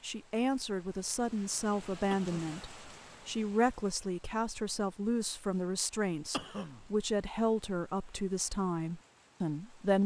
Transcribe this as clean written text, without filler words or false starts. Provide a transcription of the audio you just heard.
She answered with a sudden self-abandonment. She recklessly cast herself loose from the restraints which had held her up to this time. Then